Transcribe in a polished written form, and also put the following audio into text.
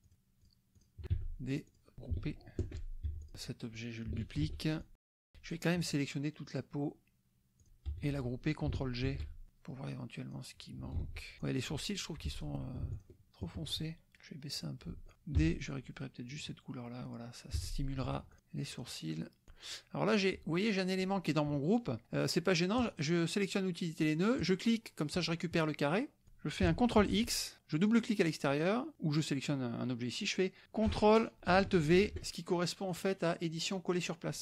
Dégrouper cet objet, je le duplique. Je vais quand même sélectionner toute la peau et la grouper, CTRL-G, pour voir éventuellement ce qui manque. Ouais, les sourcils, je trouve qu'ils sont trop foncés. Je vais baisser un peu. Je vais récupérer peut-être juste cette couleur-là. Voilà, ça stimulera les sourcils. Alors là, vous voyez, j'ai un élément qui est dans mon groupe. C'est pas gênant. Je sélectionne l'utilité les nœuds. Je clique, comme ça je récupère le carré. Je fais un CTRL-X. Je double-clique à l'extérieur. Ou je sélectionne un objet ici. Je fais CTRL-ALT-V, ce qui correspond en fait à édition collée sur place.